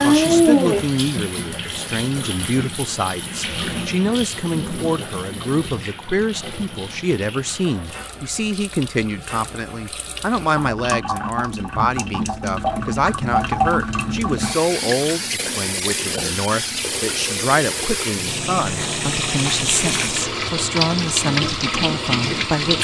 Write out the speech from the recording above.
While she stood looking eagerly at the strange and beautiful sights, she noticed coming toward her a group of the queerest people she had ever seen. "You see," he continued confidently, "I don't mind my legs and arms and body being stuffed because I cannot get hurt." She was so old, explained the witch of the north, that she dried up quickly in the sun. How to finish the sentence, for Strawn was summoned to be telephoned by Witch